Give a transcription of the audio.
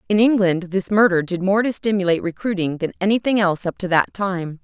In England, this murder did more to stimulate recruiting than anything else up to that time.